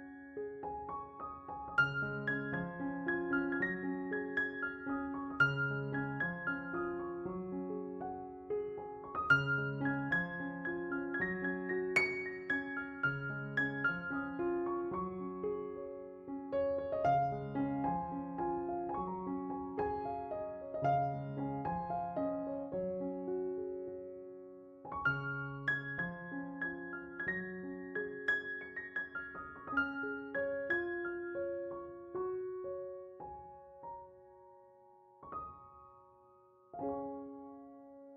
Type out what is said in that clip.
(no speech)